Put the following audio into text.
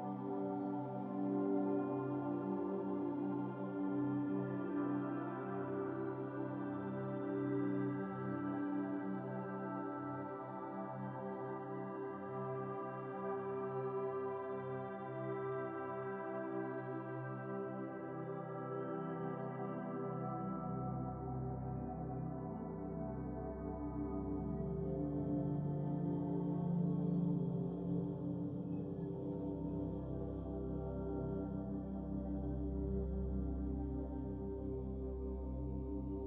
(no speech)